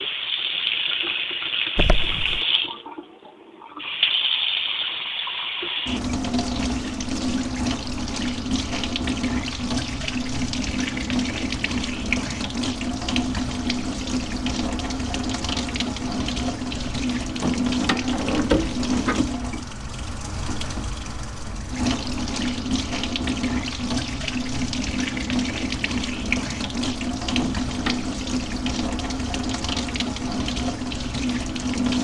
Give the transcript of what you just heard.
(no speech)